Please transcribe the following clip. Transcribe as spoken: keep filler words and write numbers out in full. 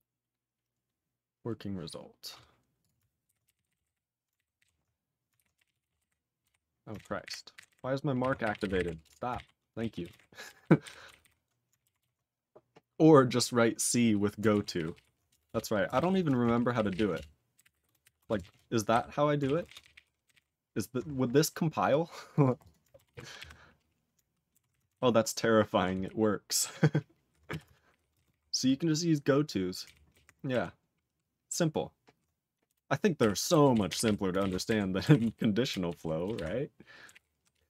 Working result. Oh, Christ. Why is my mark activated? Stop. Thank you. Or just write C with go to. That's right. I don't even remember how to do it. Like, is that how I do it? Is the, would this compile? Oh, that's terrifying. It works. So you can just use go-tos. Yeah. Simple. I think they're so much simpler to understand than conditional flow, right?